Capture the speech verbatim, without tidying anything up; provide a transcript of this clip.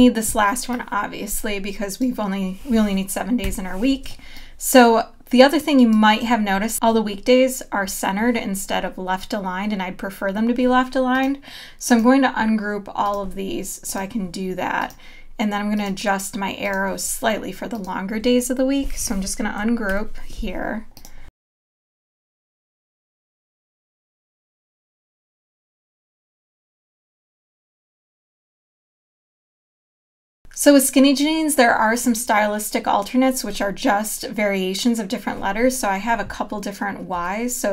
Need this last one, obviously, because we've only we only need seven days in our week. So the other thing you might have noticed, all the weekdays are centered instead of left aligned, and I'd prefer them to be left aligned. So I'm going to ungroup all of these so I can do that. And then I'm going to adjust my arrows slightly for the longer days of the week. So I'm just going to ungroup here. So with skinny jeans, there are some stylistic alternates, which are just variations of different letters. So I have a couple different Y's. So